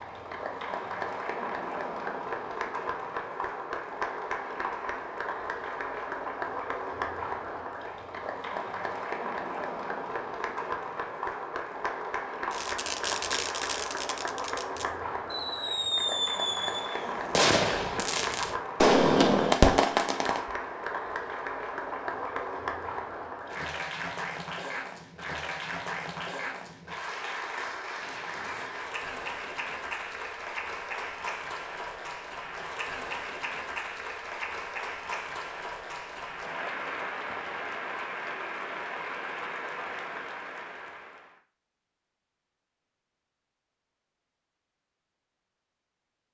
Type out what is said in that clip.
(no speech)